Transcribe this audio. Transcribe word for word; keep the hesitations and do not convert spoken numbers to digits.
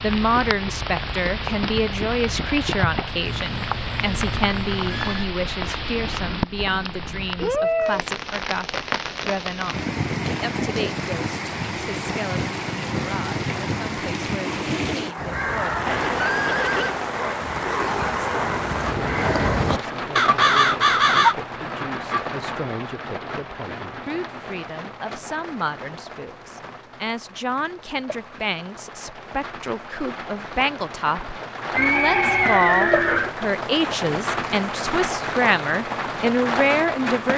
The modern spectre can be a joyous creature on occasion, as he can be when he wishes fearsome beyond the dreams of classic or Gothic revenants. The up-to-date ghost keeps his skeleton in the garage or someplace where it can be cleaned and oiled. This would produce a strange effect upon him. Crude freedom of some modern spooks, as John Kendrick Bangs' spectral coop of Bangletop, who lets fall her H's and twists grammar in a rare and diverse